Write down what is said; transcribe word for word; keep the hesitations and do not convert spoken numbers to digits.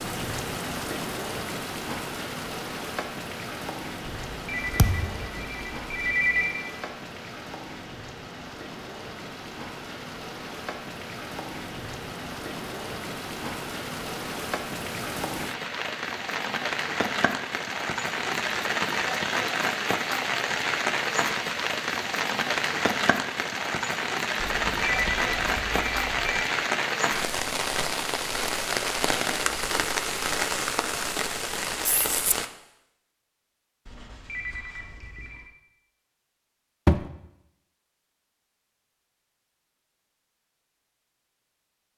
(no speech)